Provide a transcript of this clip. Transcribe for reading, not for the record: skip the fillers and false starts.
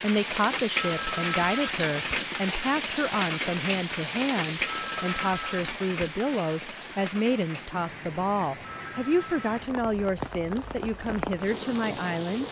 and they caught the ship, and guided her, and passed her on from hand to hand, and tossed her through the billows as maidens toss the ball. "Have you forgotten all your sins that you come hither to my island?"